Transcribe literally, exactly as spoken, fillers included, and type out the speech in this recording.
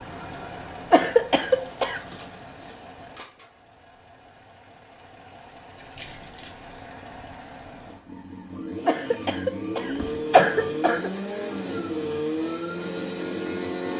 (no speech)